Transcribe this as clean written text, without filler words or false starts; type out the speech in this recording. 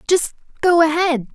Just go ahead.